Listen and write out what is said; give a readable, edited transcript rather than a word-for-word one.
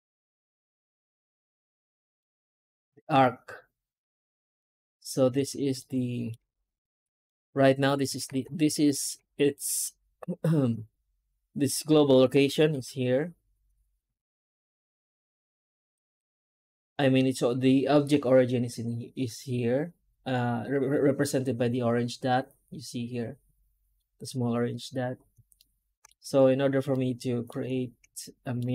The arc. So this is the right now. This is its this global location is here. I mean, it's the object origin is here, represented by the orange dot. You see here, the small orange dot. So in order for me to create a